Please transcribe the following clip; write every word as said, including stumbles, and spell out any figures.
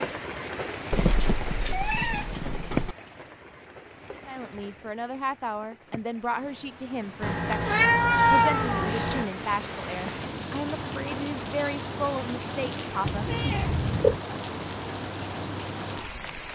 silently for another half hour, and then brought her sheet to him for inspection, presenting it with a timid, bashful air. "I am afraid it is very full of mistakes, papa."